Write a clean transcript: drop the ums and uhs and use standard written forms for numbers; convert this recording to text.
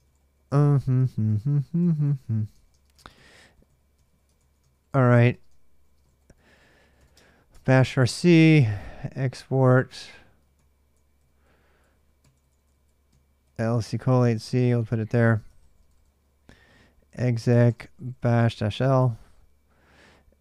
Alright. Bash RC, export, lscol8c, I'll put it there. Exec bash-l,